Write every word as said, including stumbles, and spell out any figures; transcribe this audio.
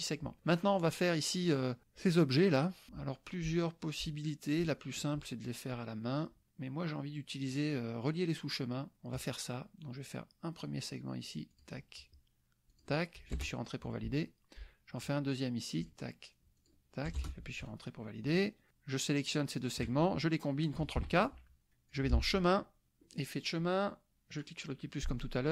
segment. Maintenant, on va faire ici euh, ces objets-là. Alors, plusieurs possibilités. La plus simple, c'est de les faire à la main. Mais moi, j'ai envie d'utiliser euh, relier les sous-chemins. On va faire ça. Donc, je vais faire un premier segment ici. Tac, tac. J'appuie sur Entrée pour valider. J'en fais un deuxième ici. Tac, tac. J'appuie sur Entrée pour valider. Je sélectionne ces deux segments. Je les combine. contrôle K. Je vais dans Chemin. Effet de chemin. Je clique sur le petit plus comme tout à l'heure.